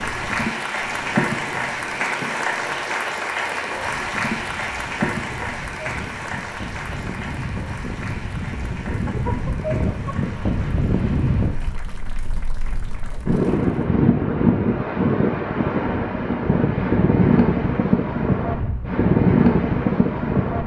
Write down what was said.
(no speech)